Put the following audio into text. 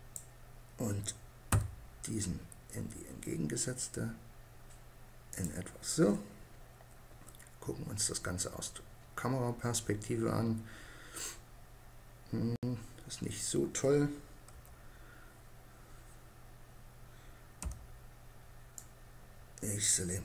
und diesen in die entgegengesetzte, in etwa so. Gucken uns das Ganze aus der Kameraperspektive an. Das ist nicht so toll. Ich